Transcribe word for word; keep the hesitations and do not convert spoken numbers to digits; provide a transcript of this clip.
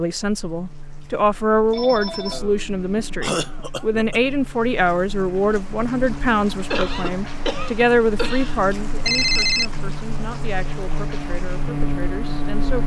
sensible to offer a reward for the solution of the mystery. Within eight and forty hours, a reward of one hundred pounds was proclaimed, together with a free pardon to any person or persons not the actual perpetrator or perpetrators, and so forth.